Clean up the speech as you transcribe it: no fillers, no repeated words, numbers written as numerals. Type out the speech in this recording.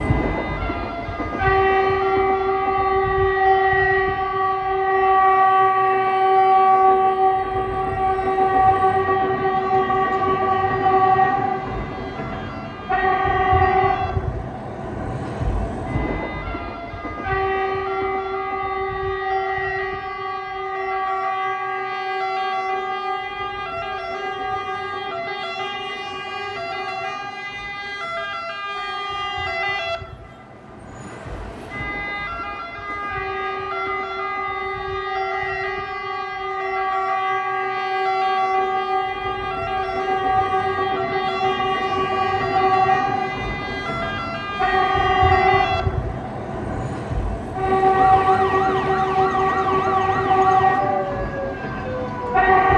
(no speech)